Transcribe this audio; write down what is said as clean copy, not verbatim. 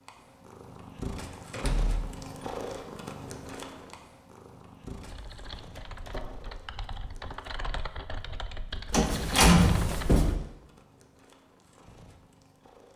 (no speech)